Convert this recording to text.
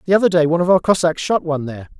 The other day, one of our Cossacks shot one there.